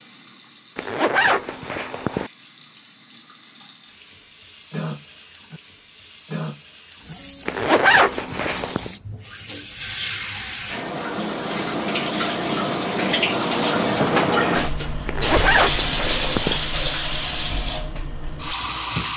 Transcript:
(no speech)